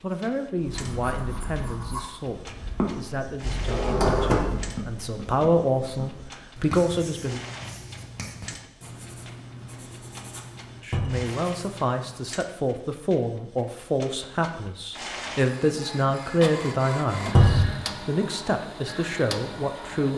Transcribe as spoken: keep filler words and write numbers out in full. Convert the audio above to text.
For the very reason why independence is sought is that it is just and so power also, because it has been may well suffice to set forth the form of false happiness. If this is now clear to thine eyes, the next step is to show what true